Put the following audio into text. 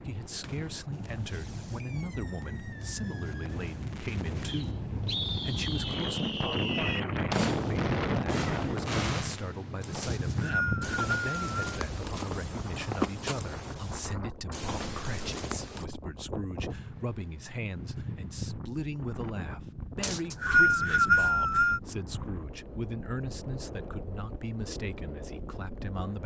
He had scarcely entered when another woman, similarly laden, came in too, and she was closely followed by a white Sylvie, that was no less startled by the sight of them than they had been upon the recognition of each other. "I'll send it to Bob Cratchit's," whispered Scrooge, rubbing his hands, and splitting with a laugh. "Merry Christmas, Bob!" said Scrooge, with an earnestness that could not be mistaken, as he clapped him on the back.